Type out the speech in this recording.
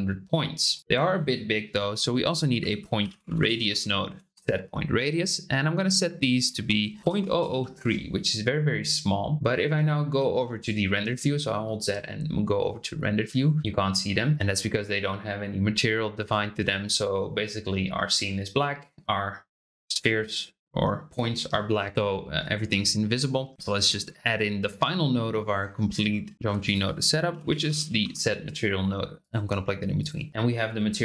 100 points. They are a bit big though, so we also need a point radius node. Set point radius, and I'm going to set these to be 0.003, which is very, very small. But if I now go over to the rendered view, so I'll hold Z and go over to rendered view, you can't see them, and that's because they don't have any material defined to them. So basically our scene is black, our spheres or points are black, so everything's invisible. So let's just add in the final node of our complete geometry node setup, which is the set material node. I'm going to plug that in between, and we have the material